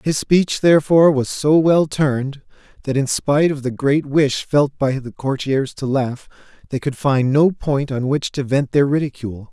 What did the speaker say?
His speech, therefore, was so well turned that in spite of the great wish felt by the courtiers to laugh, they could find no point on which to vent their ridicule.